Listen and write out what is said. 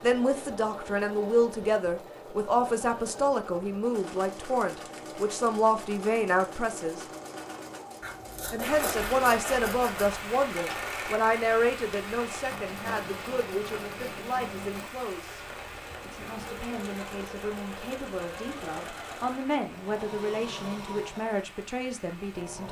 Then with the doctrine and the will together, with office apostolical he moved like torrent, which some lofty vein outpresses. And hence at what I said above dost wonder, when I narrated that no second had the good which in the fifth light is enclosed. It must depend in the case of women capable of deep love, on the men, whether the relation into which marriage betrays them be decent